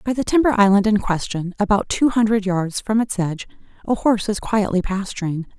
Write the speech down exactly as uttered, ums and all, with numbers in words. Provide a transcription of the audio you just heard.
By the timber island in question, about two hundred yards from its edge, a horse is quietly pasturing,